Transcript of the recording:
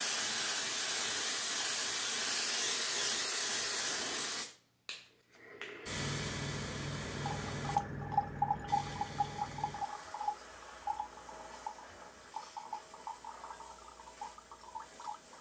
(no speech)